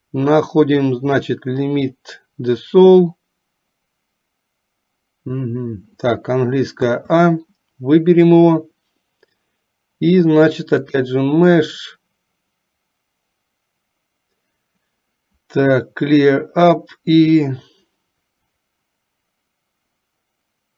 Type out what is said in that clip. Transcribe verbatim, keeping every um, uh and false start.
Находим, значит, лимит десол. Угу. Так, английское А. Выберем его. И, значит, опять же, mesh. Так, clear up и